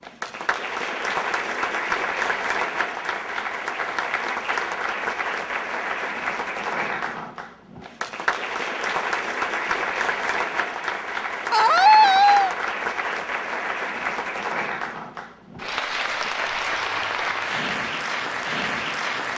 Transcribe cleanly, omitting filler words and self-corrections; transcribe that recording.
(no speech)